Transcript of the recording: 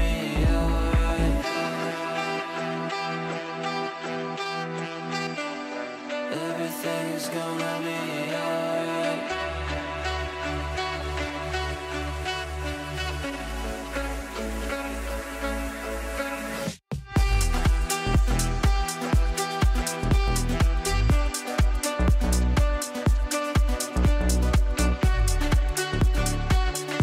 Everything's gonna be alright.